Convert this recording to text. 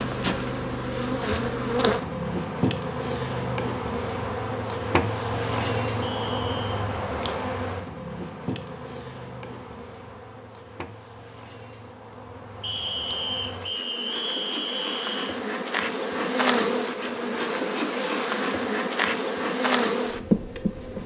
(no speech)